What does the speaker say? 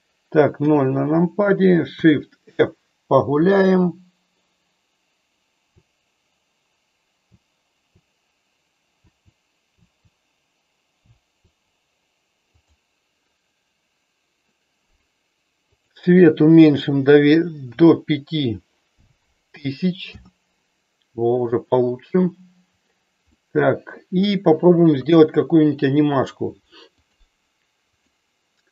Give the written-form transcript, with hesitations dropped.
Так, 0 на нампаде, Shift F погуляем. Цвет уменьшим до 5000. О, уже получше. Так, и попробуем сделать какую-нибудь анимашку.